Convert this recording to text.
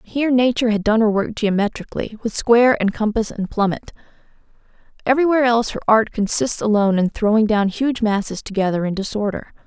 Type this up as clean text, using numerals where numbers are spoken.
Here nature had done her work geometrically, with square and compass and plummet. Everywhere else her art consists alone in throwing down huge masses together in disorder.